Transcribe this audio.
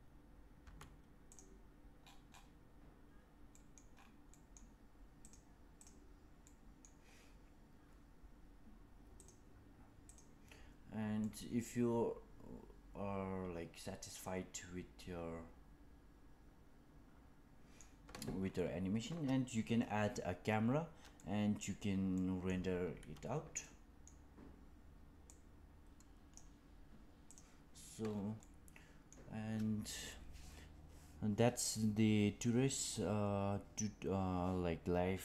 And if you are like satisfied with your animation, and you can add a camera and you can render it out. So, and that's the tourist like live